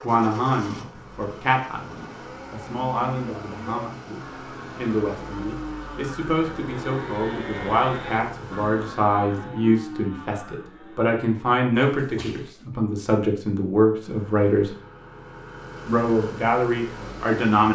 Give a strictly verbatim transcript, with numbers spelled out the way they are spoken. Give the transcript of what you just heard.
Guanahani, or Cat Island, a small island of the Bahamas group, in the West Indies, is supposed to be so called because wild cats of large size used to infest it, but I can find no particulars upon the subjects in the works of writers. Royal Gallery are denominated